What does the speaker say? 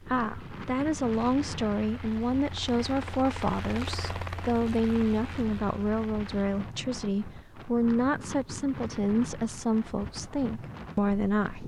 Ah, that is a long story, and one that shows our forefathers, though they knew nothing about railroads or electricity, were not such simpletons as some folks think, more than I.